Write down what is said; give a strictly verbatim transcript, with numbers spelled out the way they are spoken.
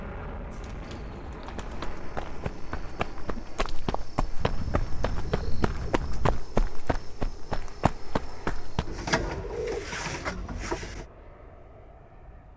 (no speech)